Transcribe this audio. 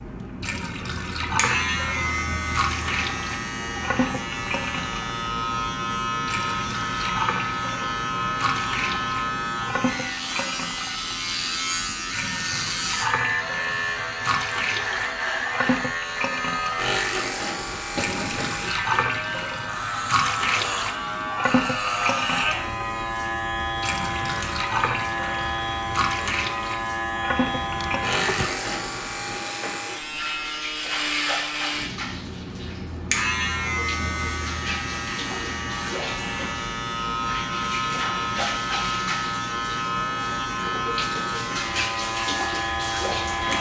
(no speech)